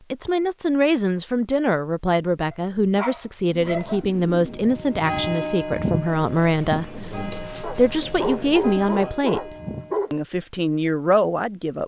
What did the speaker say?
"It's my nuts and raisins from dinner," replied Rebecca, who never succeeded in keeping the most innocent action a secret from her Aunt Miranda. "They're just what you gave me on my plate." A 15-year row, I'd give up